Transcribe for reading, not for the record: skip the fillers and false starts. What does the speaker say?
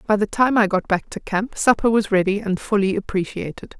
By the time I got back to camp, supper was ready and fully appreciated.